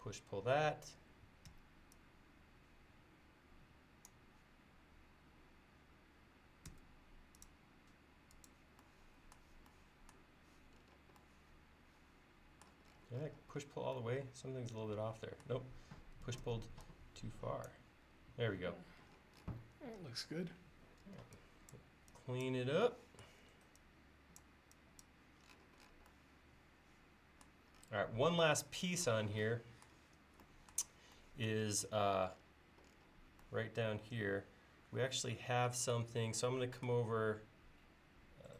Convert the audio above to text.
Push pull that. Did I push pull all the way? Something's a little bit off there. Nope. Push pulled too far. There we go. Looks good. Clean it up. All right, one last piece on here is right down here. We actually have something, so I'm going to come over